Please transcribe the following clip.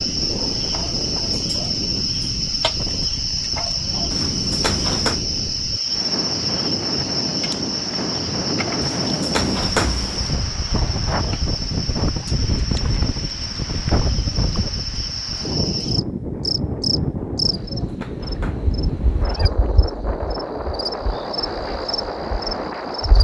(no speech)